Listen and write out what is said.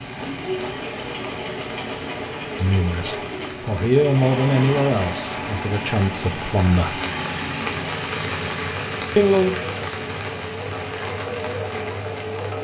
Numerous. For here, more than anywhere else, is there a chance of plunder. Bingo!